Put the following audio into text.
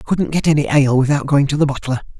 Couldn't get any ale without going to the bottler.